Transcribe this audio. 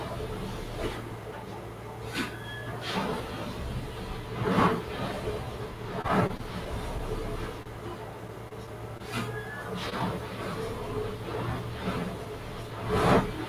(no speech)